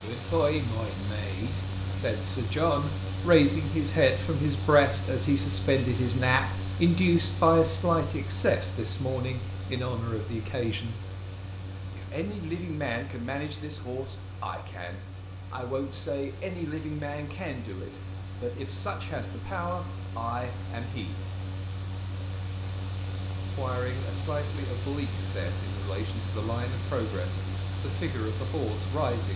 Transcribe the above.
"Good boy, my maid," said Sir John, raising his head from his breast as he suspended his nap, induced by a slight excess this morning, in honour of the occasion. "If any living man can manage this horse, I can. I won't say any living man can do it, but if such has the power, I am he." Acquiring a slightly oblique set in relation to the line of progress, the figure of the horse rising